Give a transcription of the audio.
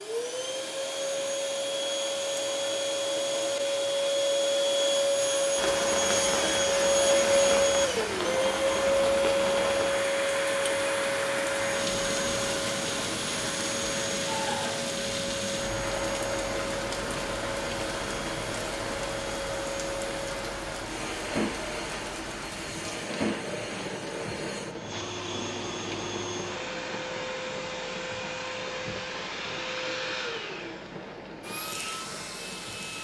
(no speech)